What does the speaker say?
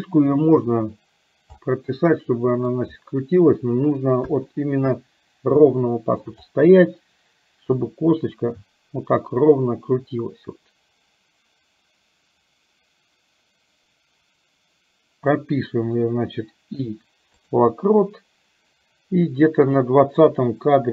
Ее можно прописать, чтобы она крутилась, но нужно вот именно ровно вот так вот стоять, чтобы косточка вот так ровно крутилась. Вот. Прописываем ее, значит, и лакрот, и где-то на 20-м кадре